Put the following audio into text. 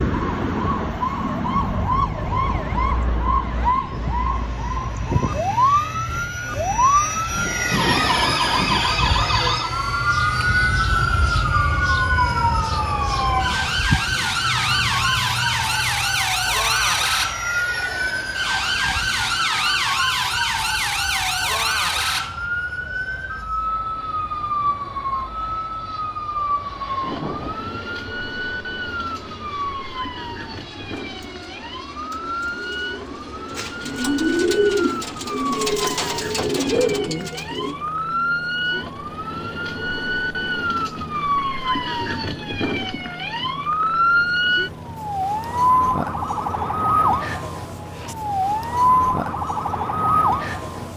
(no speech)